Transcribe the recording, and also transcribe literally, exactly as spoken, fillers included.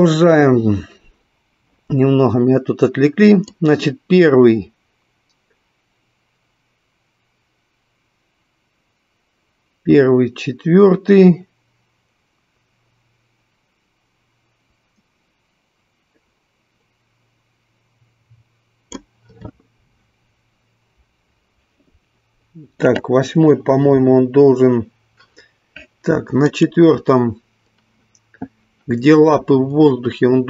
Продолжаем. Немного меня тут отвлекли. Значит, первый. Первый, четвертый. Так, восьмой, по-моему, он должен... Так, на четвертом, где лапы в воздухе, он